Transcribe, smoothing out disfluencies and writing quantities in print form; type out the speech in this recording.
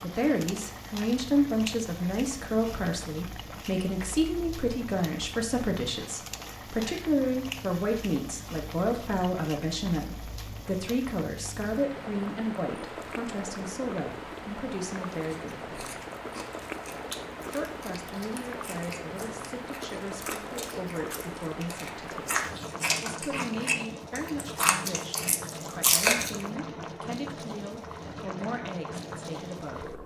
The berries, arranged on bunches of nice curled parsley, make an exceedingly pretty garnish for supper dishes, particularly for white meats like boiled fowl à la béchamel. The three colors, scarlet, green, and white, contrasting so well and producing a very good effect. Short crust only requires a little sifted sugar sprinkled over it before being set to taste. This pudding may be very much enriched by adding cream, candied peel, or more eggs as stated above.